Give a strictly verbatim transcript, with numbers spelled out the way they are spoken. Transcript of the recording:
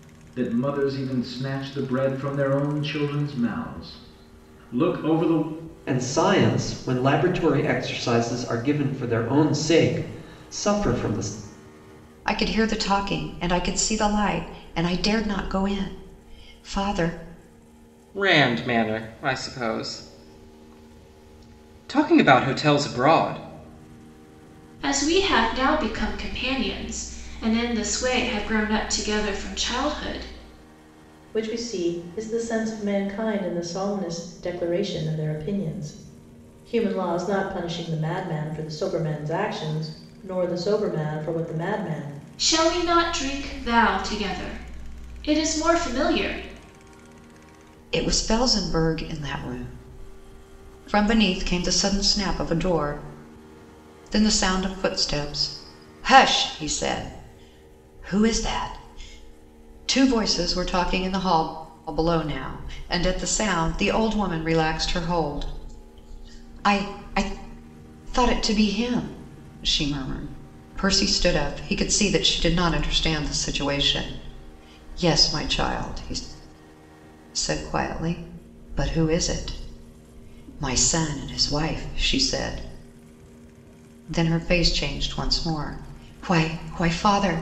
that mothers even snatch the bread from their own children's mouths. Look over the... And science, when laboratory exercises are given for their own sake, suffer from this. I could hear the talking, and I could see the light, and I dared not go in. Father... Rand Manor, I suppose. Talking about hotels abroad. As we have now become companions, and in this way have grown up together from childhood. Which we see is the sense of mankind in the solemnist declaration of their opinions. Human law is not punishing the madman for the sober man's actions, nor the sober man for what the madman. Shall we not drink thou together? It is more familiar. It was Felsenburgh in that room. From beneath came the sudden snap of a door, then the sound of footsteps. "Hush," he said. "Who is that?" Two voices were talking in the hall below now, and at the sound the old woman relaxed her hold. I, I thought it to be him," she murmured. Percy stood up. He could see that she did not understand the situation. "Yes, my child," he said quietly. "But who is it?" "My son and his wife," she said. Then her face changed once more. Why, why, Father,